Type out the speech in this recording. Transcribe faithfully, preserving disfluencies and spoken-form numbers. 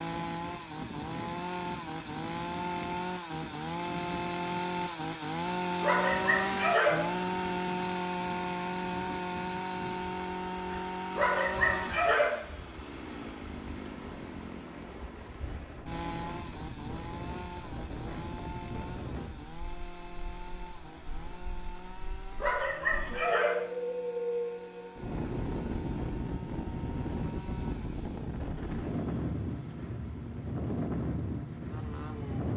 (no speech)